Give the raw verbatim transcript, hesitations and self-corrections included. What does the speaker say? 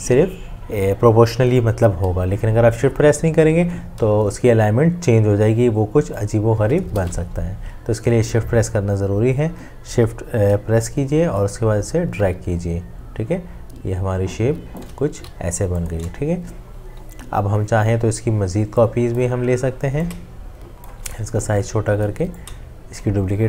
सिर्फ प्रोपोर्शनली मतलब होगा, लेकिन अगर आप शिफ्ट प्रेस नहीं करेंगे तो उसकी अलाइनमेंट चेंज हो जाएगी, वो कुछ अजीबोगरीब बन सकता है। तो इसके लिए शिफ्ट प्रेस करना ज़रूरी है। शिफ्ट प्रेस कीजिए और उसके बाद इसे ड्रैग कीजिए, ठीक है। ये हमारी शेप कुछ ऐसे बन गई, ठीक है। अब हम चाहें तो इसकी मज़ीद कॉपीज़ भी हम ले सकते हैं, इसका साइज़ छोटा करके इसकी डुप्लीकेट